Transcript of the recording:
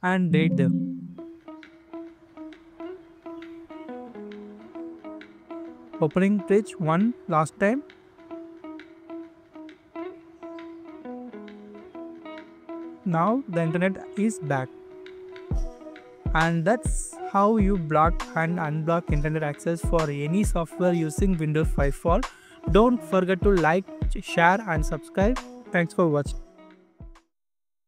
and dead. Opening bridge 1 last time. Now the internet is back. And that's how you block and unblock internet access for any software using Windows 5 Fall. Don't forget to like, share and subscribe. Thanks for watching.